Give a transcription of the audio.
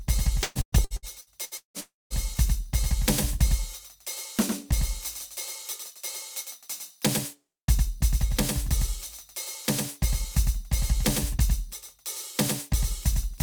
(no speech)